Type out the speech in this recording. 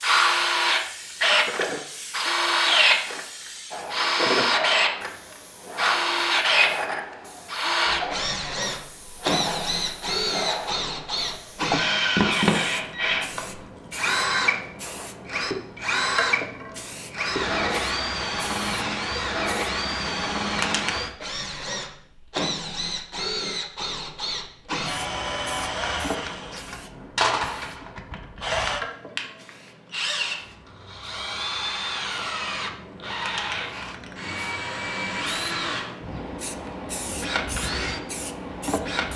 (no speech)